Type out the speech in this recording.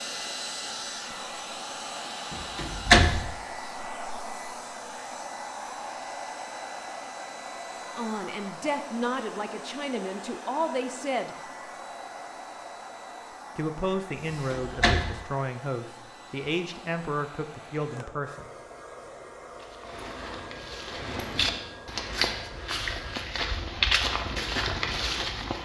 On, and Death nodded like a Chinaman to all they said. To oppose the inroad of his destroying host, the aged emperor took the field in person.